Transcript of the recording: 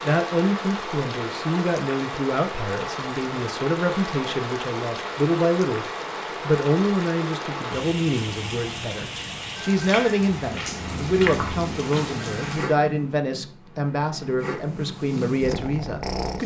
That influencer soon got known throughout Paris and gave me a sort of reputation which I lost little by little, but only when I understood the double meanings of words better. She is now living in Venice, the widow of Count de Rosenberg, who died in Venice, ambassador of the Empress Queen Maria Theresa.